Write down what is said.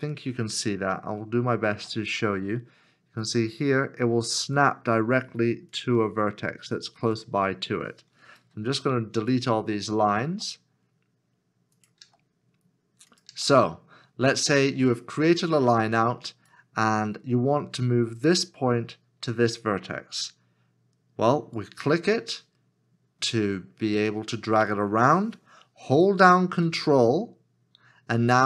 think you can see that. I'll do my best to show you. You can see here it will snap directly to a vertex that's close by to it. I'm just going to delete all these lines. So let's say you have created a line out and you want to move this point to this vertex. Well, we click it to be able to drag it around, hold down Control, and now